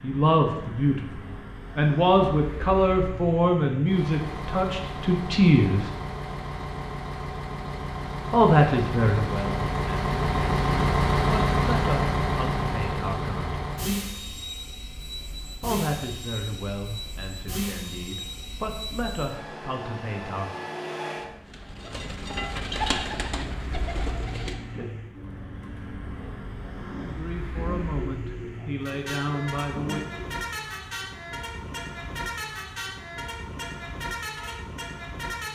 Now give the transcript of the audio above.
He loved the beautiful, and was with color, form, and music touched to tears. All that is very well, but let us ultimate our country. All that is very well, answered Candide, but let us cultivate our... For a moment, he lay down by the window.